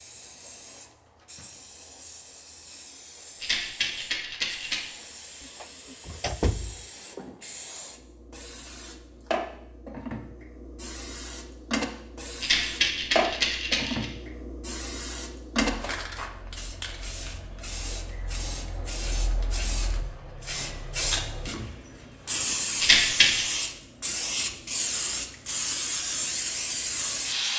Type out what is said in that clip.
(no speech)